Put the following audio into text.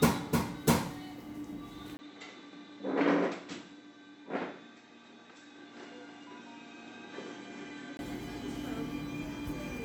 (no speech)